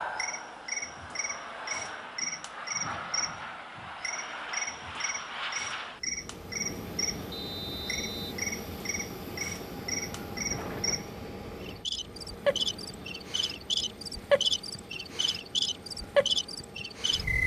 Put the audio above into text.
(no speech)